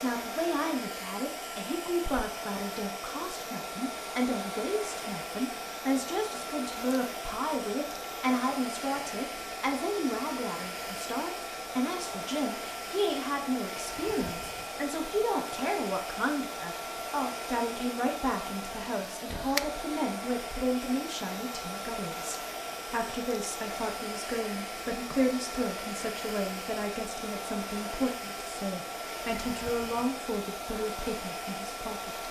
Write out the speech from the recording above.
Now, the way I look at it, a hickory bark ladder don't cost nothing and don't waste nothing, and it's just as good to burn up a pie with and hide in a straw tip as any rag ladder to start. And as for Jim, he ain't had no experience, and so he don't care what kind of. Oh, Daddy came right back into the house and called up the men who had put in the new shiny tin gullies. After this, I thought he was going, but he cleared his throat in such a way that I guessed he had something important to say, and he drew a long folded blue paper from his pocket.